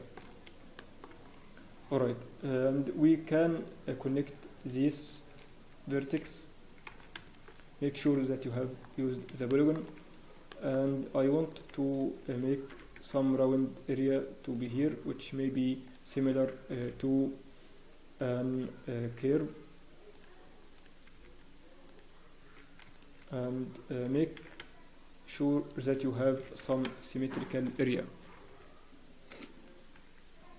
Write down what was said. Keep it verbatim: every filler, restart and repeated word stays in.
Alright, and we can uh, connect this vertex. Make sure that you have used the polygon, and I want to uh, make some round area to be here, which may be similar uh, to an uh, curve, and uh, make sure that you have some symmetrical area.